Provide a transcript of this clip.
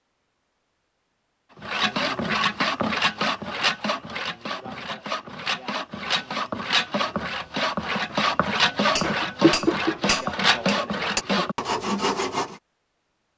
(no speech)